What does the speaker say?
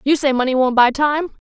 You say money won't buy time?